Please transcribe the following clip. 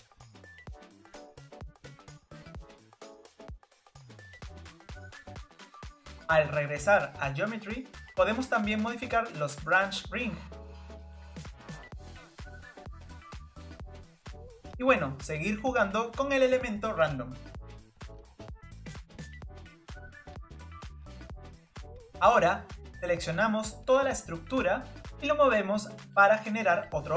Al regresar a Geometry, podemos también modificar los Branch Ring. Y bueno, seguir jugando con el elemento Random. Ahora, seleccionamos toda la estructura y lo movemos para generar otro